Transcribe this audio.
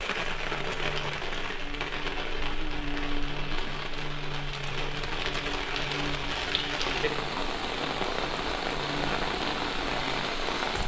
(no speech)